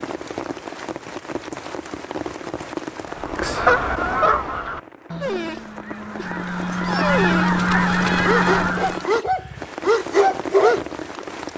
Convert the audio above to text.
(no speech)